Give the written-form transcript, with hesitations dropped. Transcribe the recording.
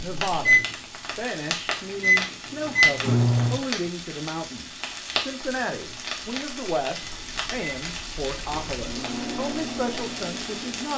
Nevada. Spanish, meaning snow-covered or leading to the mountains. Cincinnati, Queen of the West, and Porkopolis, only special sense which is not